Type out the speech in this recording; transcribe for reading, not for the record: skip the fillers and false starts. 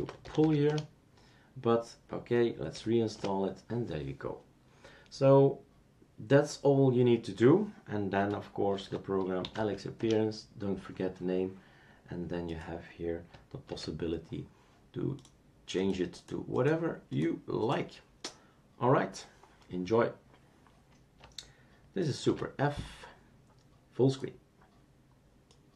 pull here, but okay, let's reinstall it, and there you go. So that's all you need to do, and then of course the program Elixir Appearance, don't forget the name, and then you have here the possibility to change it to whatever you like. Alright, enjoy. This is Super F, full screen.